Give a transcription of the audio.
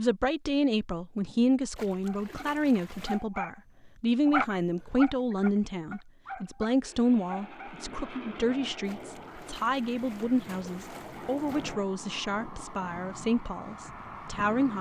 It was a bright day in April when he and Gascoigne rode clattering out to Temple Bar, leaving behind them quaint old London town, its blank stone wall, its crooked, dirty streets, its high-gabled wooden houses, over which rose the sharp spire of St. Paul's, towering high